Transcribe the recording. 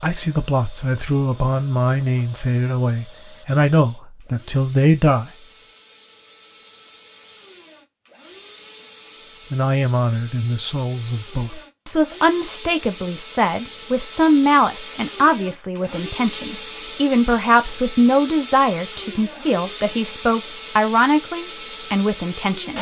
I see the blots I threw upon my name fade away, and I know that till they die, and I am honored in the souls of both. This was unmistakably said with some malice and obviously with intention, even perhaps with no desire to conceal that he spoke ironically and with intention.